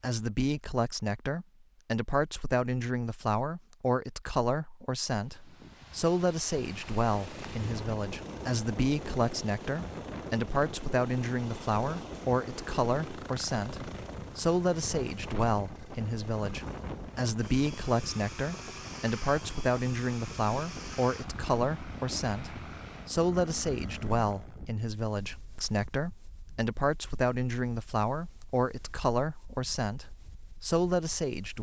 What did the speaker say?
As the bee collects nectar, and departs without injuring the flower, or its colour or scent, so let a sage dwell in his village. As the bee collects nectar, and departs without injuring the flower, or its colour or scent, so let a sage dwell in his village. As the bee collects nectar, and departs without injuring the flower, or its colour or scent, so let a sage dwell in his village. Nectar, and departs without injuring the flower, or its colour or scent, so let a sage dwell